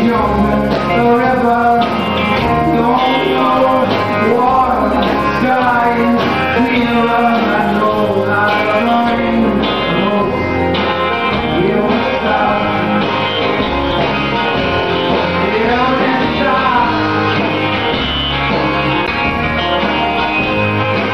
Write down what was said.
(no speech)